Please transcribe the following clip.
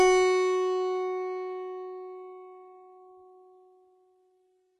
(no speech)